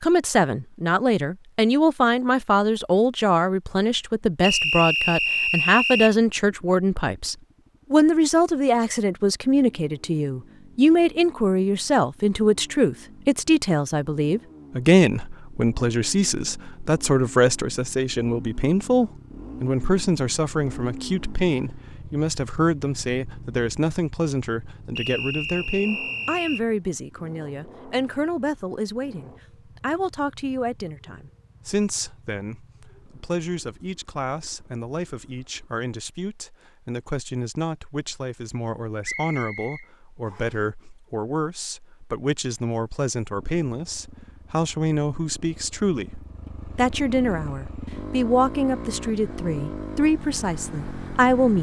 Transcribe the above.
Come at 7, not later, and you will find my father's old jar replenished with the best broadcut and 6 churchwarden pipes. When the result of the accident was communicated to you, you made inquiry yourself into its truth, its details, I believe. Again, when pleasure ceases, that sort of rest or cessation will be painful, and when persons are suffering from acute pain, you must have heard them say that there is nothing pleasanter than to get rid of their pain. I am very busy, Cornelia, and Colonel Bethel is waiting. I will talk to you at dinner time. Since, then, the pleasures of each class and the life of each are in dispute, and the question is not which life is more or less honorable, or better or worse, but which is the more pleasant or painless, how shall we know who speaks truly? That's your dinner hour. Be walking up the street at 3 precisely. I will meet